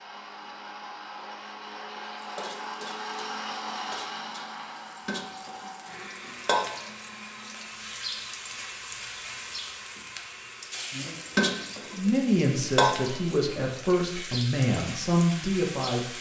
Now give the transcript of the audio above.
Many insist that he was at first a man, some deified